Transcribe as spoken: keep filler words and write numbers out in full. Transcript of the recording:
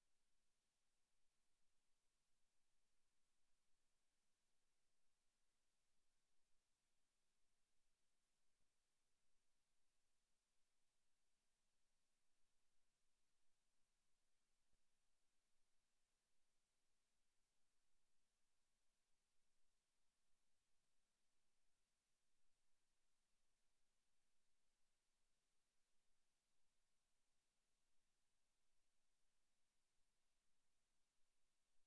(no speech)